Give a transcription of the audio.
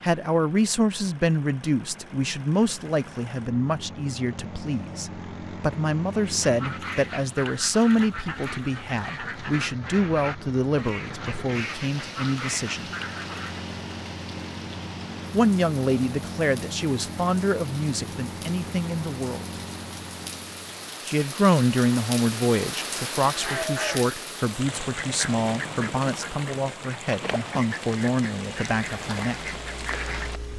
Had our resources been reduced, we should most likely have been much easier to please. But my mother said that as there were so many people to be had, we should do well to deliberate before we came to any decision. One young lady declared that she was fonder of music than anything in the world. She had grown during the homeward voyage. Her frocks were too short, her boots were too small, her bonnets tumbled off her head and hung forlornly at the back of her neck.